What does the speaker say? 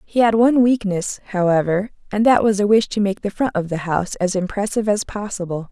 He had one weakness, however, and that was a wish to make the front of the house as impressive as possible.